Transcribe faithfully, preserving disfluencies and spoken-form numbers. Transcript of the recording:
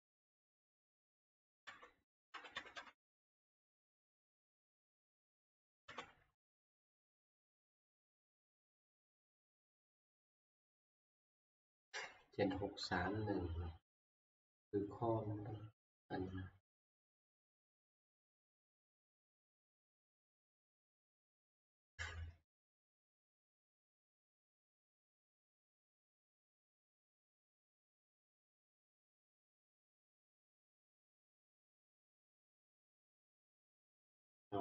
เจ็ดหกสามหนึ่งคือข้ออันนี้